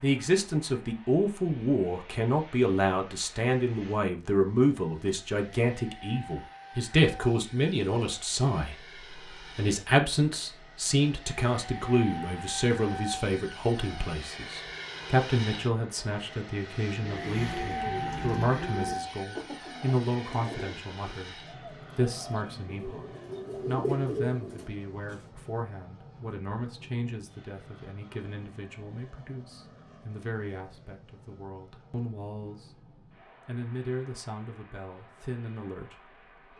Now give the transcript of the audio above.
The existence of the awful war cannot be allowed to stand in the way of the removal of this gigantic evil. His death caused many an honest sigh, and his absence seemed to cast a gloom over several of his favourite halting places. Captain Mitchell had snatched at the occasion of leave-taking to remark to Mrs. Gold, in a low confidential mutter, "This marks an epoch. Not one of them could be aware beforehand what enormous changes the death of any given individual may produce in the very aspect of the world." On walls, and in mid-air the sound of a bell, thin and alert,